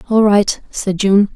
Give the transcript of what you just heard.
"All right," said June.